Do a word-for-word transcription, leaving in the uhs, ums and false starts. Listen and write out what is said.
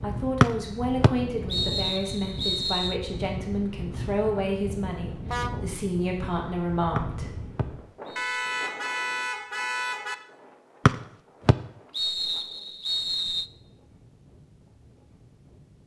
I thought I was well acquainted with the various methods by which a gentleman can throw away his money, the senior partner remarked.